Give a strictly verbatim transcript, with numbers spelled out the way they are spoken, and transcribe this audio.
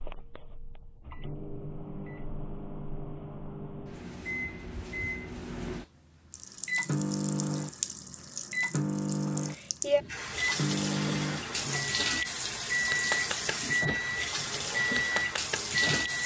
Yeah.